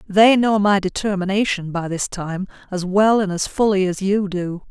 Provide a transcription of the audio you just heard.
They know my determination by this time as well and as fully as you do.